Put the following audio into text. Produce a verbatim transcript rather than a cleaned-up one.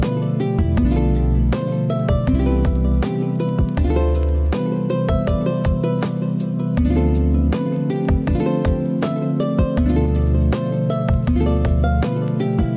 (no speech)